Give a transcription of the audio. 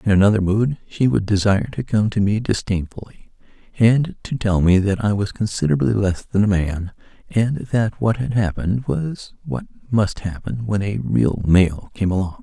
In another mood, she would desire to come to me disdainfully, and to tell me that I was considerably less than a man, and that what had happened was what must happen when a real male came along.